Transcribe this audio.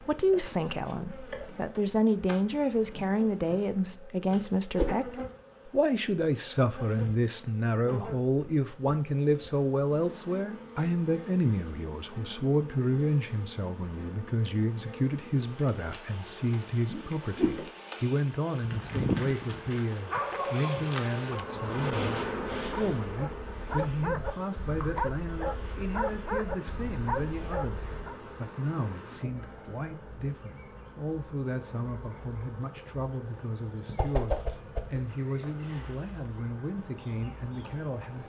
What do you think, Ellen? That there's any danger of his carrying the day against Mr. Peck? Why should I suffer in this narrow hole if one can live so well elsewhere? I am that enemy of yours who swore to revenge himself on you because you executed his brother and seized his property. He went on in the same way for 3 years, renting land and selling goods. Formerly, when he had passed by that land, it had appeared the same as any other day. But now it seemed quite different. All through that summer Pahom had much trouble because of the steward, and he was even glad when winter came and the cattle had